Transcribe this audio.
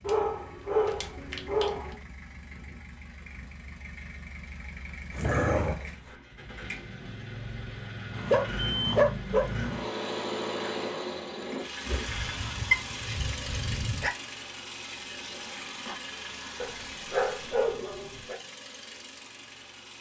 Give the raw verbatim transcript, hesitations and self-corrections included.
(no speech)